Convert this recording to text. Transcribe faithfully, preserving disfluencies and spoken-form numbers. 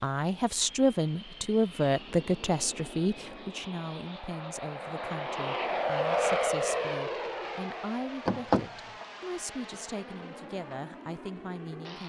I have striven to avert the catastrophe which now impends over the country, unsuccessfully, and I regret it. My speech is taken altogether, I think my meaning can